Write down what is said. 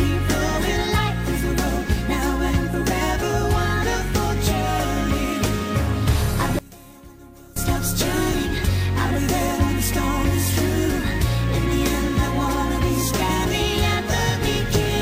(no speech)